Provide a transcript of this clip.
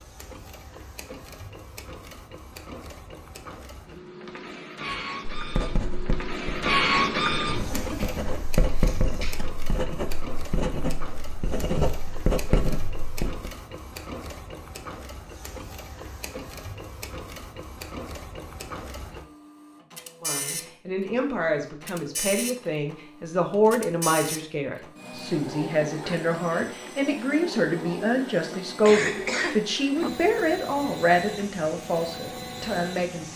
And an empire has become as petty a thing as the hoard in a miser's garret. Susie has a tender heart, and it grieves her to be unjustly scolded, but she would bear it all rather than tell a falsehood. Megan